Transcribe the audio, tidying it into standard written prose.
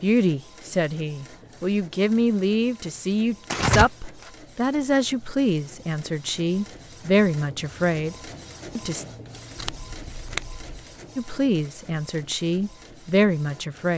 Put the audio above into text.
"Beauty," said he, "will you give me leave to see you sup?" "That is as you please," answered she, very much afraid.